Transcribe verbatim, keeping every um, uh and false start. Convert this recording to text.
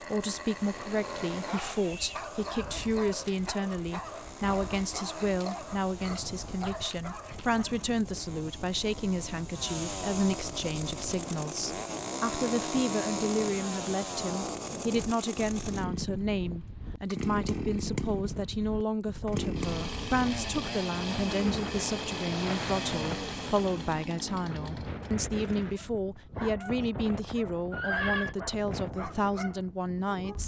Or to speak more correctly, he fought, he kicked furiously internally, now against his will, now against his conviction. Franz returned the salute by shaking his handkerchief as an exchange of signals. After the fever and delirium had left him, he did not again pronounce her name, and it might have been supposed that he no longer thought of her. Franz took the lamp and entered the subterranean grotto, followed by Gaetano. Since the evening before, he had really been the hero of one of the tales of the Thousand and One Nights,